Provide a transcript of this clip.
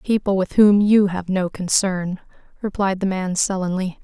"People with whom you have no concern," replied the man sullenly.